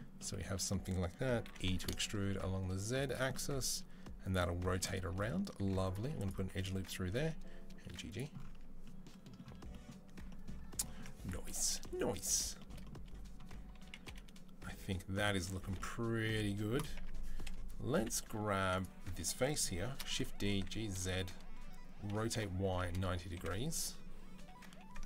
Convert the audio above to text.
So we have something like that, E to extrude along the Z axis, and that'll rotate around. Lovely. I'm going to put an edge loop through there, and GG. Nice, nice. I think that is looking pretty good. Let's grab this face here, Shift D, GZ, rotate Y 90 degrees.